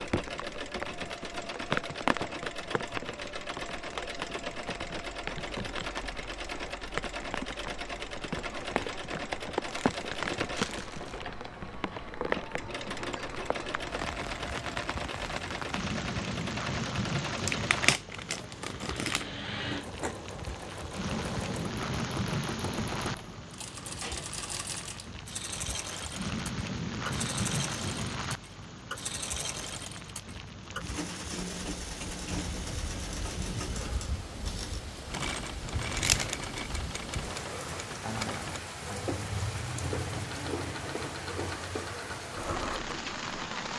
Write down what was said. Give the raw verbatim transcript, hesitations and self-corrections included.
(no speech)